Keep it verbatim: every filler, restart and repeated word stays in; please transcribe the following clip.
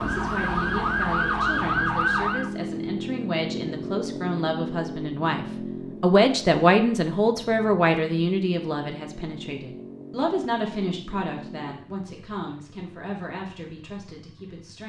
This is why the unique value of children is their service as an entering wedge in the close-grown love of husband and wife. A wedge that widens and holds forever wider the unity of love it has penetrated. Love is not a finished product that, once it comes, can forever after be trusted to keep its strength.